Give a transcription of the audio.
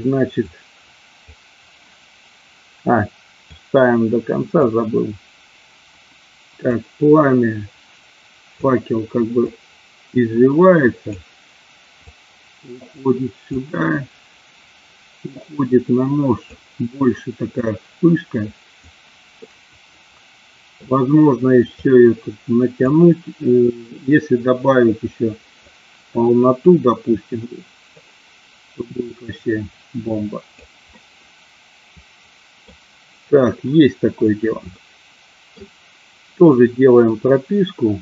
Значит, ставим до конца, забыл. Так, пламя, факел как бы извивается, уходит сюда, уходит на нож больше такая вспышка. Возможно еще это натянуть, если добавить еще полноту, допустим, то будет вообще бомба. Так, есть такое дело. Тоже делаем прописку.